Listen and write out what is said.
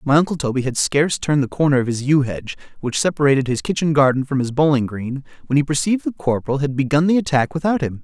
My Uncle Toby had scarce turned the corner of his yew hedge, which separated his kitchen garden from his bowling green, when he perceived the corporal had begun the attack without him.